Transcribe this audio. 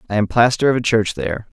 I am pastor of a church there.